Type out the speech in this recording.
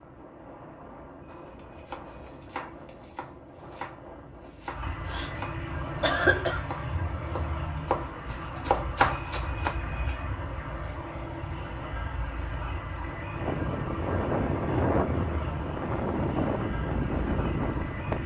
(no speech)